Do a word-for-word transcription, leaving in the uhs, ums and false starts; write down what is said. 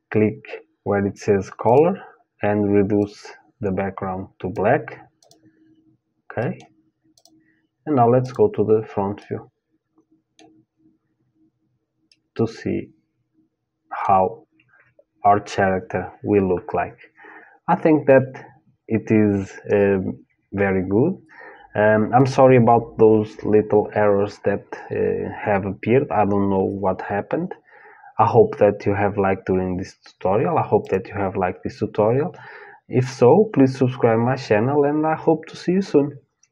click where it says color and reduce the background to black. Okay, and now let's go to the front view to see how our character will look like. I think that it is uh, very good. Um, I'm sorry about those little errors that uh, have appeared. I don't know what happened. I hope that you have liked doing this tutorial. I hope that you have liked this tutorial. If so, please subscribe my channel, and I hope to see you soon.